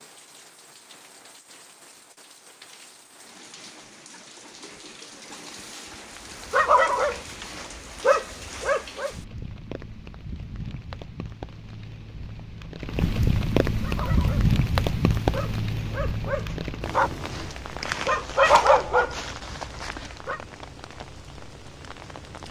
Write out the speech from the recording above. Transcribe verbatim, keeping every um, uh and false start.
(no speech)